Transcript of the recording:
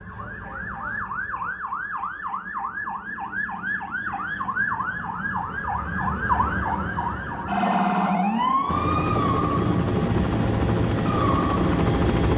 (no speech)